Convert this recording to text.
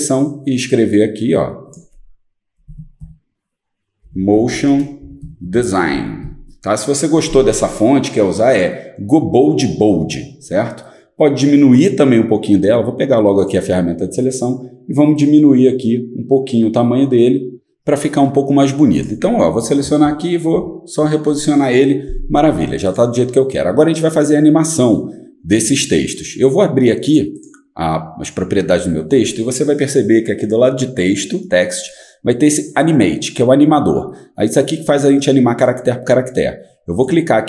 e escrever aqui, ó, Motion Design. Tá? Se você gostou dessa fonte, quer usar, é GoBold, certo? Pode diminuir também um pouquinho dela. Vou pegar logo aqui a ferramenta de seleção e vamos diminuir aqui um pouquinho o tamanho dele para ficar um pouco mais bonito. Então, ó, vou selecionar aqui e vou só reposicionar ele. Maravilha, já está do jeito que eu quero. Agora a gente vai fazer a animação desses textos. Eu vou abrir aqui as propriedades do meu texto e você vai perceber que aqui do lado de texto, text, vai ter esse animate, que é o animador. Aí isso aqui que faz a gente animar caractere por caractere. Eu vou clicar